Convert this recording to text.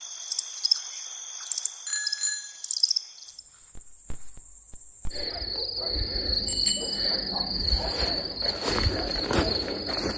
(no speech)